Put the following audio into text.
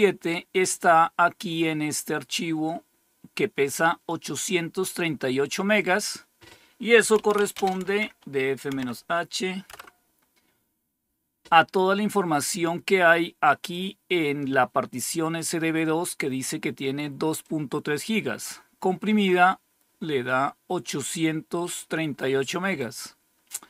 está aquí en este archivo que pesa 838 megas y eso corresponde df-h a toda la información que hay aquí en la partición SDB2 que dice que tiene 2.3 gigas. Comprimida le da 838 megas.